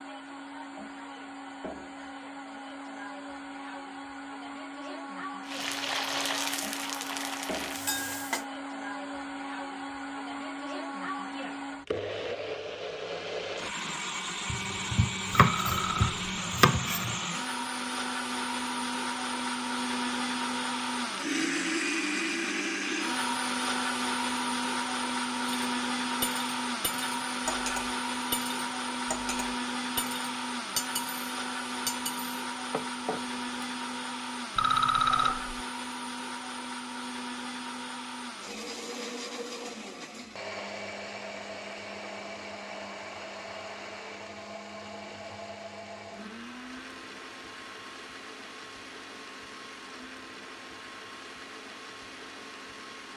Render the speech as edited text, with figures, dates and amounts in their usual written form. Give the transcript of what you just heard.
(no speech)